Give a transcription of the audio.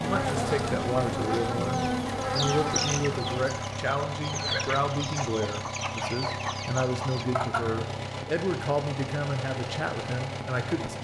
I might just take that water to the other one. And he looked at me with a direct, challenging, brow-beating glare, and I was no good to her. Edward called me to come and have a chat with him, and I couldn't